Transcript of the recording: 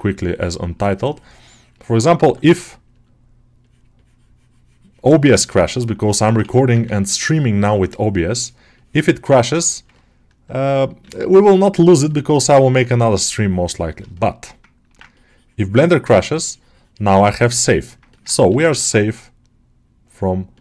quickly as untitled. For example, if OBS crashes, because I'm recording and streaming now with OBS, if it crashes, we will not lose it because I will make another stream most likely. But if Blender crashes, now I have save. So we are safe from